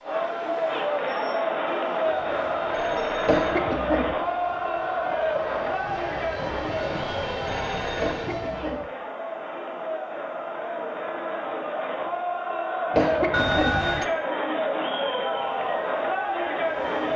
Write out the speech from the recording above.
(no speech)